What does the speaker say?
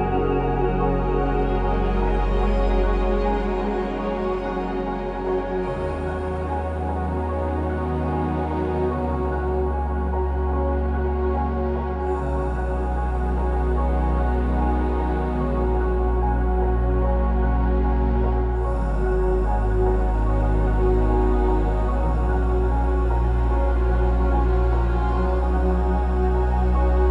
(no speech)